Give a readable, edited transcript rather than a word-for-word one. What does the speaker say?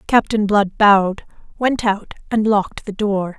Captain Blood bowed, went out, and locked the door.